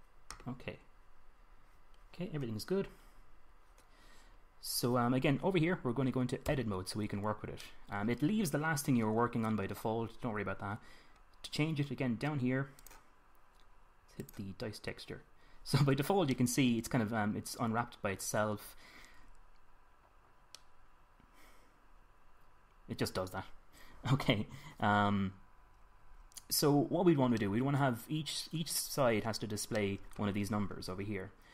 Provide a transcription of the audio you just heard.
Okay, everything's good. So again, over here we're going to go into edit mode so we can work with it. It leaves the last thing you were working on by default, don't worry about that. To change it, again, down here, hit the dice texture. So by default you can see it's kind of it's unwrapped by itself. It just does that. Okay. So what we'd want to do, we'd want to have each side has to display one of these numbers over here.